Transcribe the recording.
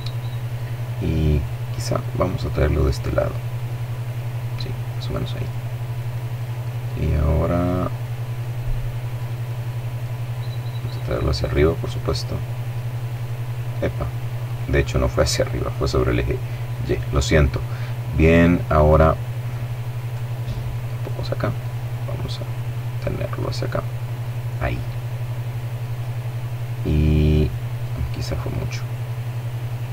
y quizá vamos a traerlo de este lado, sí, más o menos ahí. Y ahora vamos a traerlo hacia arriba, por supuesto. Epa, de hecho no fue hacia arriba, fue sobre el eje Y, lo siento. Bien, ahora un poco hacia acá, vamos a tenerlo hacia acá, ahí. Y quizá fue mucho.